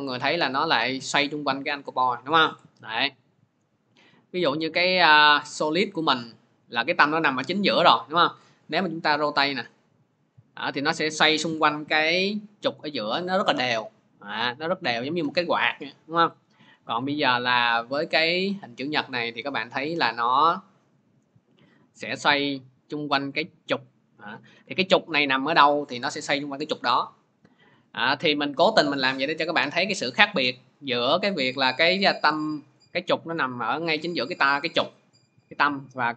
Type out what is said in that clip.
người thấy là nó lại xoay trung quanh cái anchor point, đúng không? Đấy. Ví dụ như cái solid của mình là cái tâm nó nằm ở chính giữa rồi, đúng không? Nếu mà chúng ta rotate nè, thì nó sẽ xoay xung quanh cái trục ở giữa, nó rất là đều, nó rất đều giống như một cái quạt, đúng không? Còn bây giờ là với cái hình chữ nhật này thì các bạn thấy là nó sẽ xoay chung quanh cái trục. Thì cái trục này nằm ở đâu thì nó sẽ xoay chung quanh cái trục đó. Thì mình cố tình mình làm vậy để cho các bạn thấy cái sự khác biệt giữa cái việc là cái trục nó nằm ở ngay chính giữa cái trục, cái tâm, và